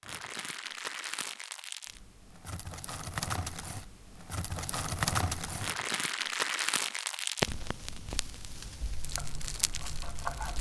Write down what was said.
(no speech)